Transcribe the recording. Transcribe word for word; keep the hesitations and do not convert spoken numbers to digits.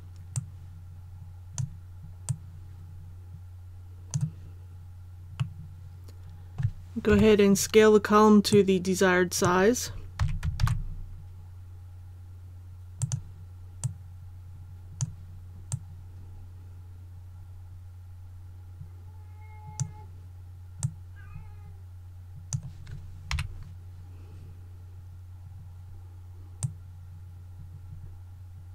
Go ahead and scale the column to the desired size.